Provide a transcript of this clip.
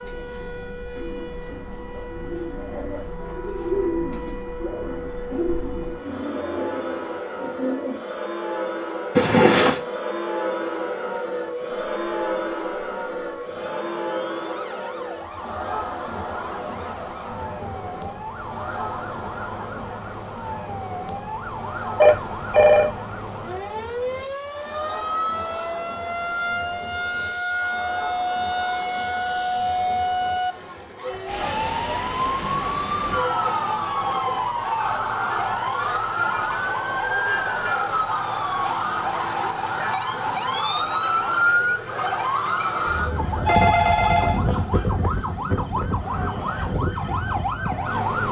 (no speech)